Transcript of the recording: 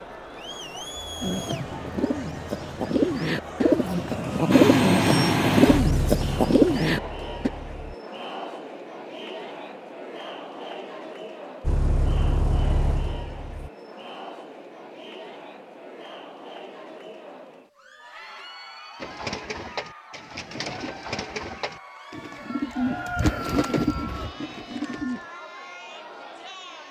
(no speech)